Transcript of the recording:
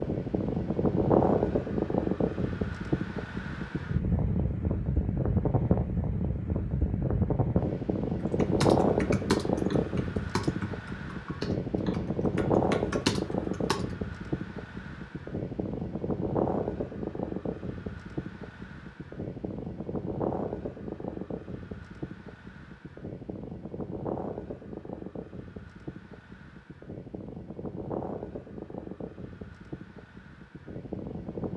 (no speech)